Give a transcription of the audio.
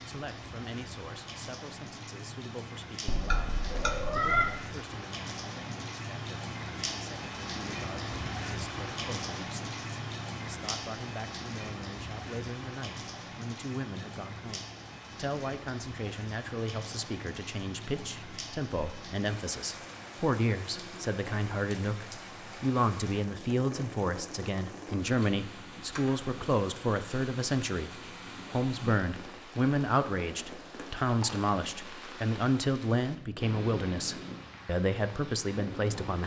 Select from any source several sentences suitable for speaking aloud. Deliver the first of your lines with emphasis to that person, and second with due regard for emphasis toward the close of each sentence. This thought brought him back to the millinery shop later in the night, when the two women had gone home. Tell why concentration naturally helps the speaker to change pitch, tempo, and emphasis. "Poor dears," said the kind-hearted Knook. "You long to be in the fields and forests again." In Germany, schools were closed for a third of a century. Homes burned, women outraged, towns demolished, and the untilled land became a wilderness. They had purposely been placed upon the